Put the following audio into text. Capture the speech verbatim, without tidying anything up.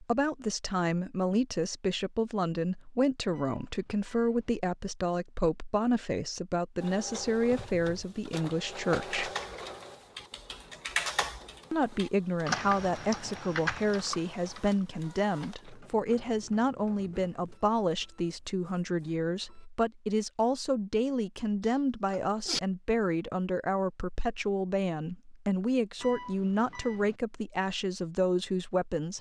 About this time, Mellitus, Bishop of London, went to Rome to confer with the Apostolic Pope Boniface about the necessary affairs of the English Church. Do not be ignorant how that execrable heresy has been condemned, for it has not only been abolished these two hundred years, but it is also daily condemned by us and buried under our perpetual ban. And we exhort you not to rake up the ashes of those whose weapons